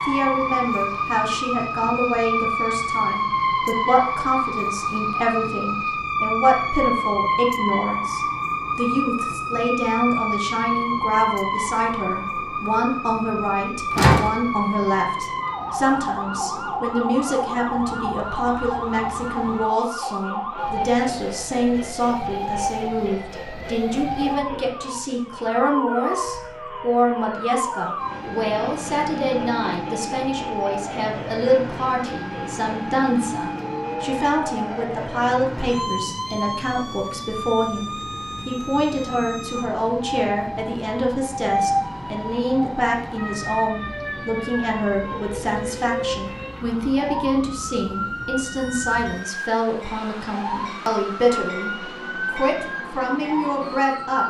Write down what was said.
Thea remembered how she had gone away the first time, with what confidence in everything, and what pitiful ignorance. The youths lay down on the shining gravel beside her, one on her right and one on her left. Sometimes, when the music happened to be a popular Mexican waltz song, the dancers sang it softly as they moved. Didn't you even get to see Clara Morris or Modjeska? Well, Saturday night the Spanish boys have a little party, some danza. She found him with a pile of papers and account books before him. He pointed her to her old chair at the end of his desk and leaned back in his own, looking at her with satisfaction. When Thea began to sing, instant silence fell upon the company. Bitterly, "Quit crumbing your bread up